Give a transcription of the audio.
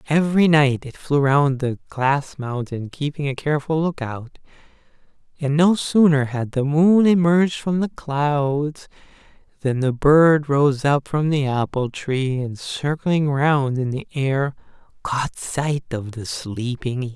Every night it flew round the glass mountain, keeping a careful lookout. And no sooner had the moon emerged from the clouds than the bird rose up from the apple tree and, circling round in the air, caught sight of the sleeping